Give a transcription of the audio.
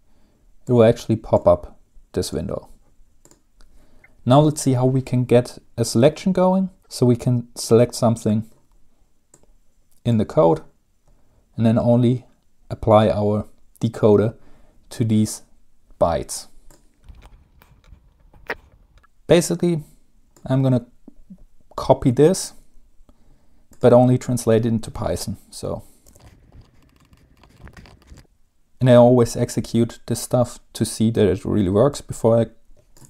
it will actually pop up this window. Now let's see how we can get a selection going. So we can select something in the code and then only apply our decoder to these bytes. Basically, I'm going to copy this, but only translate it into Python. And I always execute this stuff to see that it really works before I